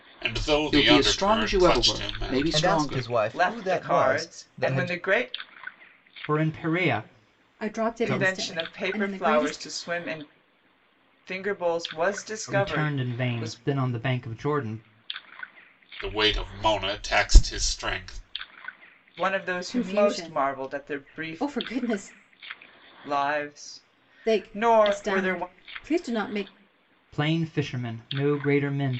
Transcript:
And though the younger as strong as you ever were, maybe stronger. And asked his wife who that cards, and when the great... For in Perea, I dropped it invention of paper flowers to swim in finger bowls was discovered. Returned in vain, then on the bank of Jordan. The weight of Mona taxed his strength. One of those who most marveled at their brief... Oh, for goodness. ...lives. Nor were there... Please do not make... Plain fishermen, no greater men.